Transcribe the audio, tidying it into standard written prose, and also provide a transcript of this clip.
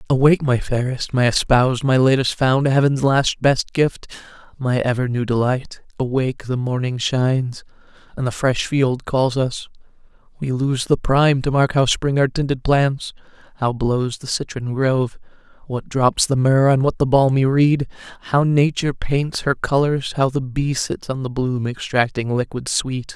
Awake, my fairest, my espoused, my latest found, heaven's last best gift, my ever-new delight. Awake, the morning shines, and the fresh field calls us. We lose the prime to mark how spring our tinted plants, how blows the citron grove, what drops the myrrh and what the balmy reed, how nature paints her colors, how the bee sits on the bloom extracting liquid sweet.